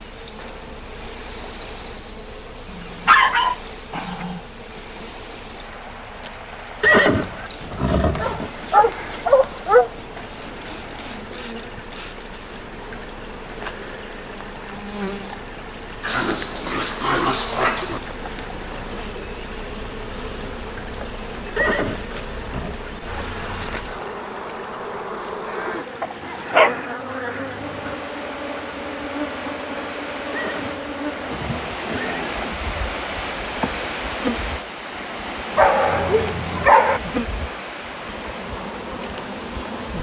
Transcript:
(no speech)